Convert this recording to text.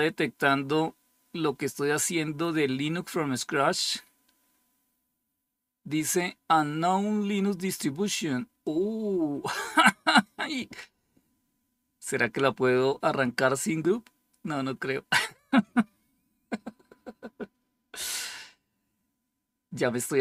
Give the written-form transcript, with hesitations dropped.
detectando lo que estoy haciendo de Linux from scratch. Dice Unknown Linux Distribution. ¿Será que la puedo arrancar sin group? No, no creo. Ya me estoy